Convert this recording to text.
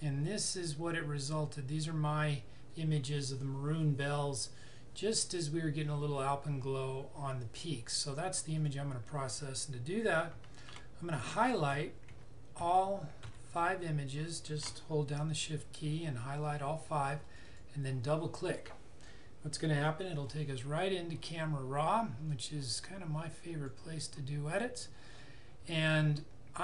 And this is what it resulted. These are my images of the maroon bells just as we were getting a little alpenglow on the peaks. So that's the image I'm going to process. And to do that, I'm going to highlight all 5 images. Just hold down the Shift key and highlight all 5 and then double click. What's going to happen, it'll take us right into Camera Raw, which is kind of my favorite place to do edits. And